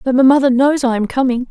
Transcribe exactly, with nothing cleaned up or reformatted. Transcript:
but my mother knows I am coming.